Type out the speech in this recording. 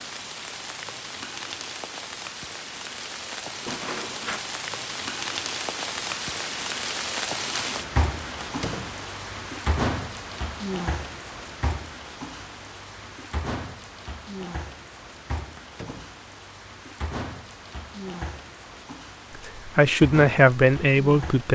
I should not have been able to